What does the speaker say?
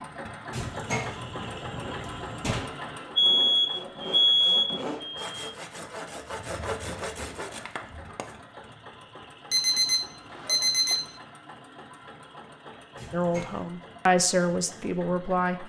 Their old home. Aye, sir, was the feeble reply.